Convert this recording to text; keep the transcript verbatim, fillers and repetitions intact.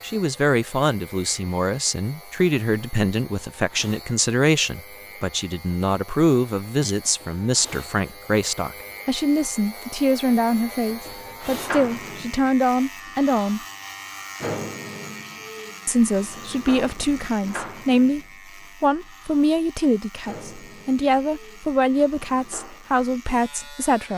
She was very fond of Lucy Morris and treated her dependent with affectionate consideration, but she did not approve of visits from Mister Frank Greystock. As she listened, the tears ran down her face, but still she turned on and on. Censors should be of two kinds, namely, one for mere utility cats, and the other for valuable cats, household pets, et cetera.